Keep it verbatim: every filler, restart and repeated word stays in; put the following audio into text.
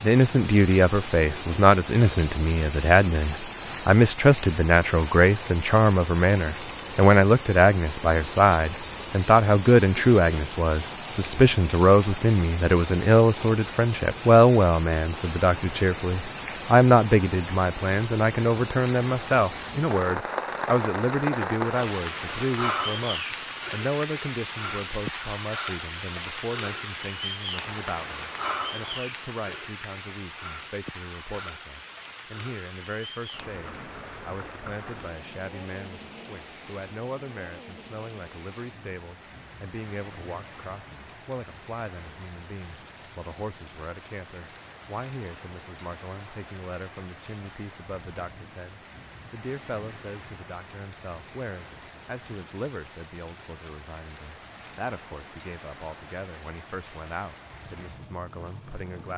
The innocent beauty of her face was not as innocent to me as it had been. I mistrusted the natural grace and charm of her manner, and when I looked at Agnes by her side, and thought how good and true Agnes was, suspicions arose within me that it was an ill-assorted friendship. "Well, well, man," said the doctor cheerfully, "I am not bigoted to my plans, and I can overturn them myself. In a word, I was at liberty to do what I would for three weeks or a month, and no other conditions were imposed upon my freedom than the before-mentioned thinking and looking about me, and a pledge to write three times a week and faithfully report myself. And here, in the very first stage, I was supplanted by a shabby man with a squint, who had no other merit than smelling like a livery stable and being able to walk across me, more like a fly than a human being, while the horses were at a canter." "Why, here," said Missus Markiline, taking a letter from the chimney-piece above the doctor's head. "The dear fellow says to the doctor himself. Where is it?" "As to his liver," said the old soldier resignedly, "that, of course, he gave up altogether when he first went out," said Missus Markiline, putting her glass